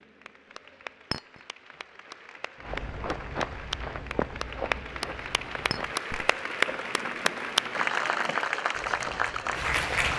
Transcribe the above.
(no speech)